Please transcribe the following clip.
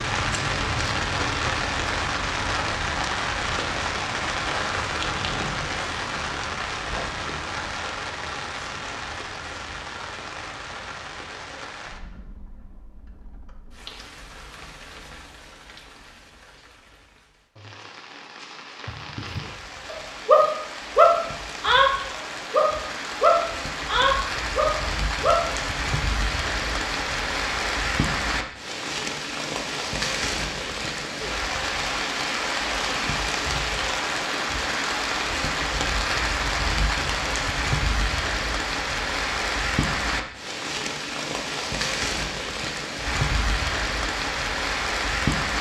(no speech)